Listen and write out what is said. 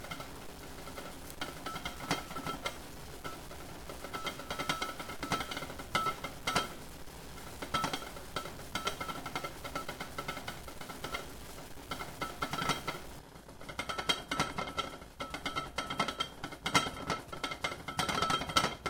(no speech)